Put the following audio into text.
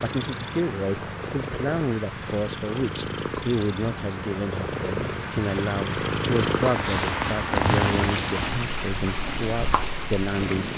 But Mrs. Gilroy could plan with a cause for which he would not have given her credit if King allowed. She was bucked at the start by genuine enthusiasm towards the landing.